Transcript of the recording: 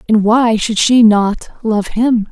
And why should she not love him?